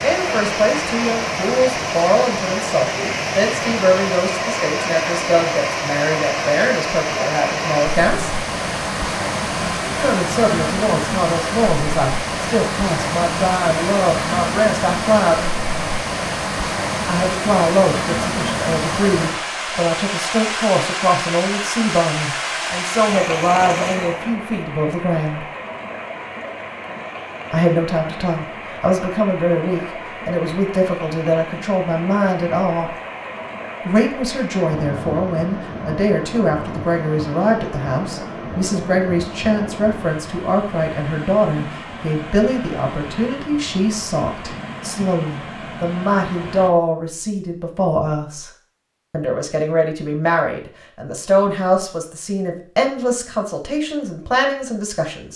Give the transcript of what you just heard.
In first place, two young fools quarrel and turn sulky. Then Steve Irwin goes to the States, and after Doug gets married up there and is perfectly happy from all accounts. Certainly towards Carlos Moses, I still cast my dive, love, my rest, I cried. I had to fly low to get sufficient air to breathe, but I took a straight course across an old sea bung, and so had to rise only a few feet above the ground. I had no time to talk. I was becoming very weak, and it was with difficulty that I controlled my mind at all. Great was her joy, therefore, when, a day or two after the Gregorys arrived at the house, Mrs. Gregory's chance reference to Arkwright and her daughter gave Billy the opportunity she sought. Slowly, the mighty doll receded before us. Lavender was getting ready to be married, and the stone house was the scene of endless consultations and plannings and discussions.